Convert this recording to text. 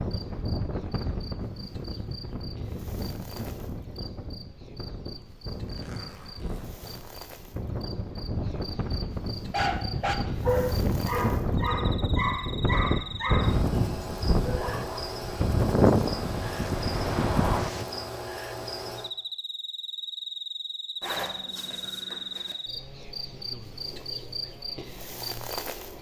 (no speech)